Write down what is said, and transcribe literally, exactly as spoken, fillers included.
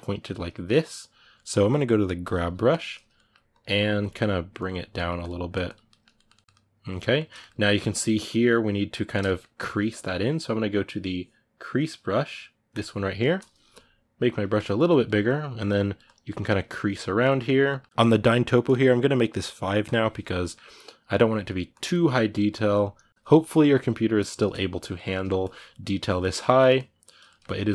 pointed like this. So I'm going to go to the grab brush and kind of bring it down a little bit. Okay, now you can see here we need to kind of crease that in. So I'm going to go to the crease brush, this one right here, make my brush a little bit bigger, and then you can kind of crease around here. On the Dyntopo here, I'm going to make this five now because I don't want it to be too high detail. Hopefully your computer is still able to handle detail this high, but it is